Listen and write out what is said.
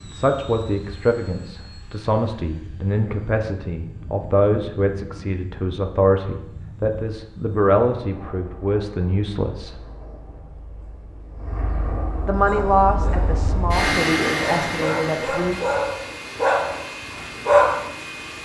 Such was the extravagance, dishonesty, and incapacity of those who had succeeded to his authority, that this liberality proved worse than useless. The money loss at this small city is estimated at